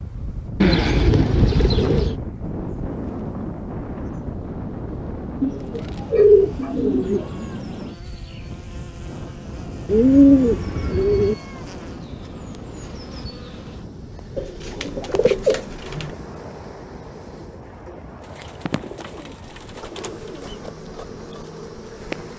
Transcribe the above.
(no speech)